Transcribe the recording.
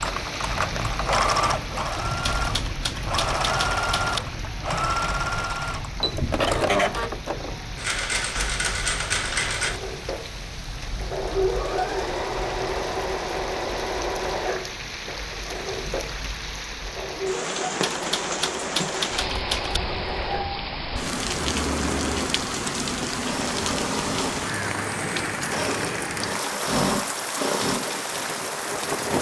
(no speech)